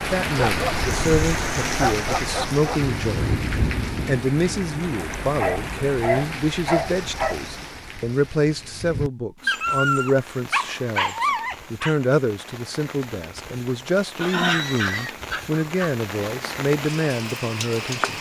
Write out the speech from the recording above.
That night the servant appeared with a smoking joint, and Mrs. Yule followed carrying dishes of vegetables, and replaced several books on the reference shelves, returned others to the central desk, and was just leaving the room when again a voice made demand upon her attention.